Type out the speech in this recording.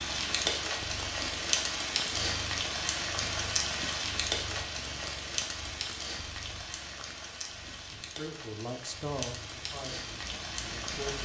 Careful, like Star.